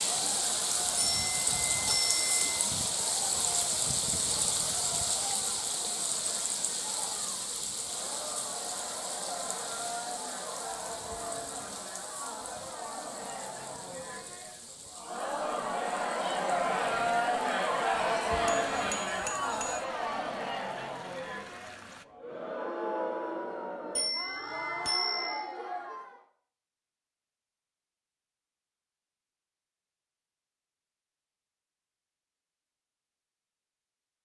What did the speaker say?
(no speech)